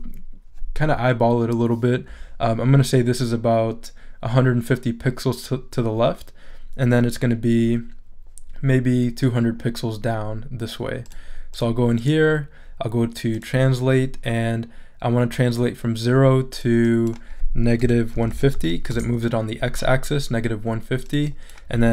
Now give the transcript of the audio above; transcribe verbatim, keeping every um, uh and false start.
kind of eyeball it a little bit. Um, I'm going to say this is about one hundred fifty pixels to, to the left, and then it's going to be maybe two hundred pixels down this way. So I'll go in here, I'll go to translate, and I want to translate from zero to negative one fifty because it moves it on the x-axis, negative one fifty, and then